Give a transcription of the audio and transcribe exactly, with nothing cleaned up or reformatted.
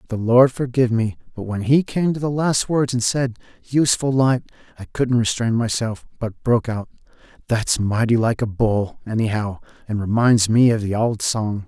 The Lord forgive me, but when he came to the last words and said, useful light, I couldn't restrain myself, but broke out. That's mighty like a bull, anyhow, and reminds me of the old song.